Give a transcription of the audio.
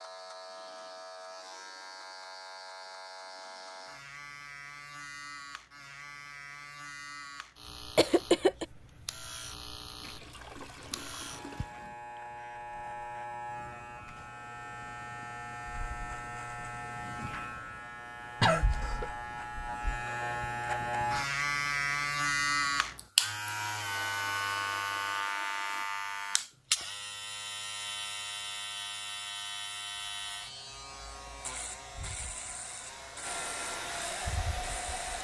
(no speech)